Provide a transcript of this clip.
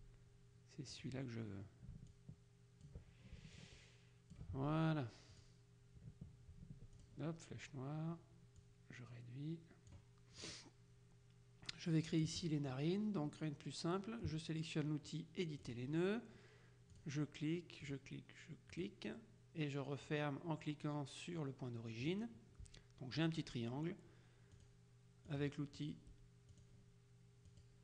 C'est celui-là que je veux. Voilà. Hop, flèche noire. Je réduis. Je vais créer ici les narines, donc rien de plus simple. Je sélectionne l'outil éditer les nœuds. Je clique, et je referme en cliquant sur le point d'origine. Donc j'ai un petit triangle avec l'outil